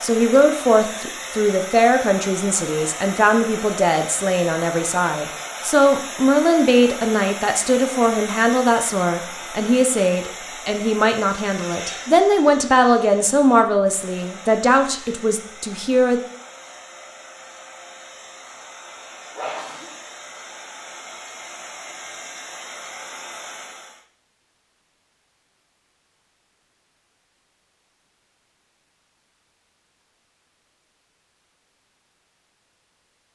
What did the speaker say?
So he rode forth through the fair countries and cities, and found the people dead, slain on every side. So Merlin bade a knight that stood afore him handle that sword, and he essayed, and he might not handle it. Then they went to battle again so marvellously, that doubt it was to hear